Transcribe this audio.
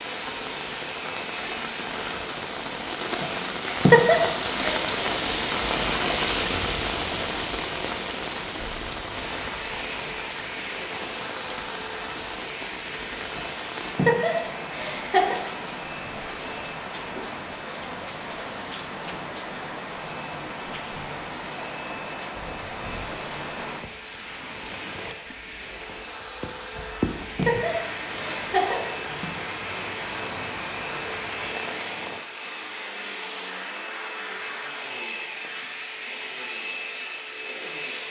(no speech)